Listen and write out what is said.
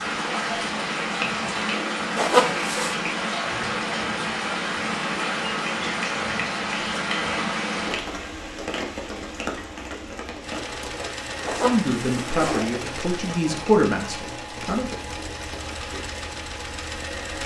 Been the property of the Portuguese quartermaster.